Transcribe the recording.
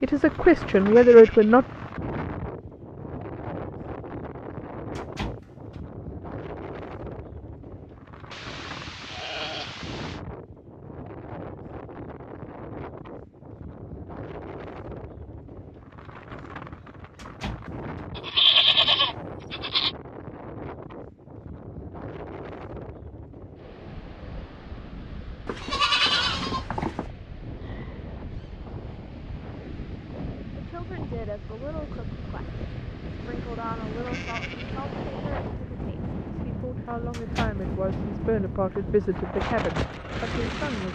It is a question whether it were not did as the little cook requested. Sprinkled on a little saltpeter and took a taste. He thought how long a time it was since Bonaparte had visited the cabin, but his son was